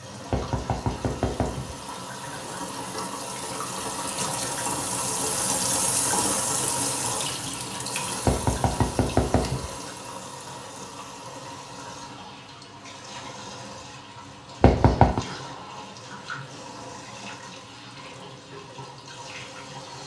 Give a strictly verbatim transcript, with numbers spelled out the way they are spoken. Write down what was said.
(no speech)